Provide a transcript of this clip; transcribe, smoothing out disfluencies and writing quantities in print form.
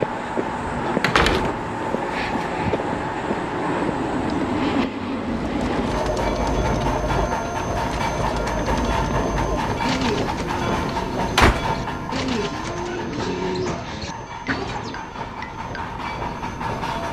(no speech)